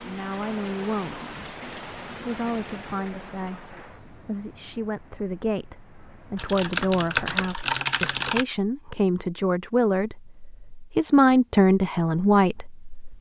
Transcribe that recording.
Now I know you won't. Was all he could find to say, as she went through the gate and toward the door of her house. Visitation came to George Willard. His mind turned to Helen White.